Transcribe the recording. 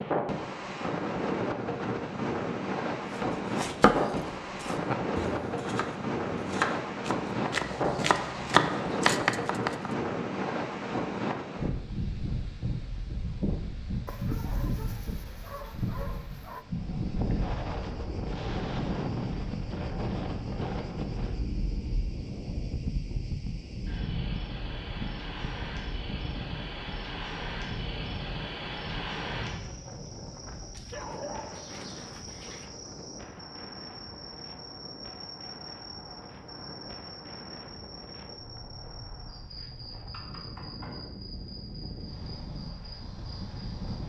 (no speech)